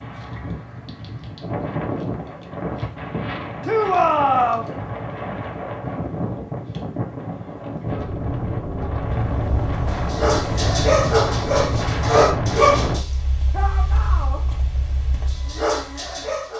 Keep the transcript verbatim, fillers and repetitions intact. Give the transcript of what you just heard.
Two out! Come now!